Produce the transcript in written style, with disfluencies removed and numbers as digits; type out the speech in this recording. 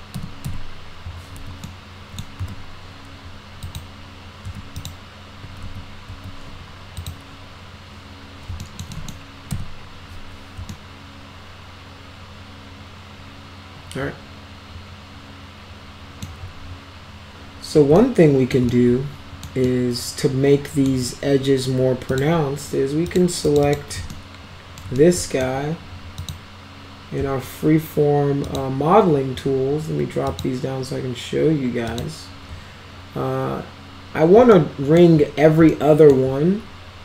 All right. So one thing we can do is to make these edges more pronounced is we can select this guy in our freeform modeling tools. Let me drop these down so I can show you guys. I want to ring every other one